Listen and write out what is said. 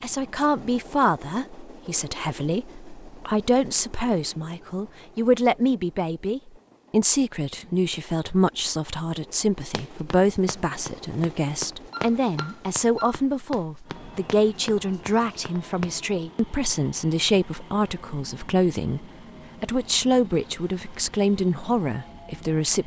"As I can't be father," he said heavily, "I don't suppose, Michael, you would let me be baby." In secret, Lucia felt much soft-hearted sympathy for both Miss Bassett and her guest. And then, as so often before, the gay children dragged him from his tree, and presents in the shape of articles of clothing, at which Slowbridge would have exclaimed in horror if the recipient